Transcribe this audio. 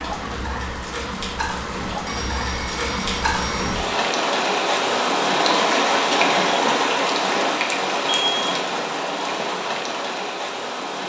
(no speech)